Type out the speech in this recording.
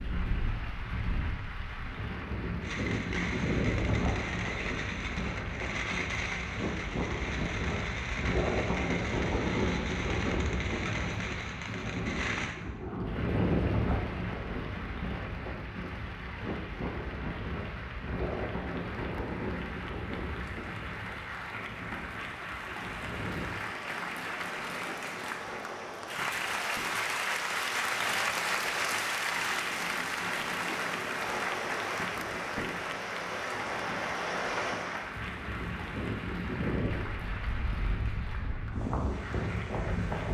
(no speech)